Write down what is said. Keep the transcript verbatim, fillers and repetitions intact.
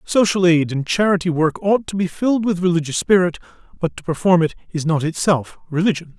Social aid and charity work ought to be filled with religious spirit, but to perform it is not itself religion.